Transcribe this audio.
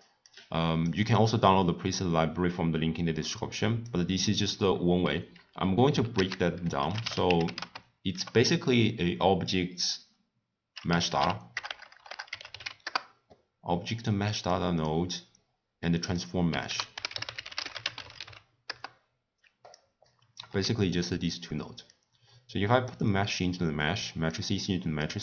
You can also download the preset library from the link in the description, but this is just one way. I'm going to break that down. So it's basically a object mesh data node and the transform mesh. Basically just these two nodes. So if I put the mesh into the mesh, matrices into the matrices,